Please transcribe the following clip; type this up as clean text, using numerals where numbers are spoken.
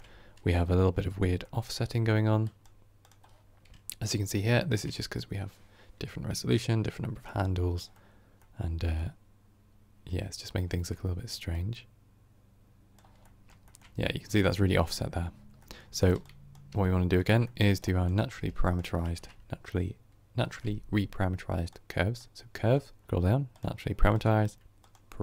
We have a little bit of weird offsetting going on. As you can see here, this is just because we have different resolution, different number of handles, and yeah, it's just making things look a little bit strange. Yeah, you can see that's really offset there. So what we want to do again is do our naturally reparameterized curves. So curve, scroll down, naturally parameterized,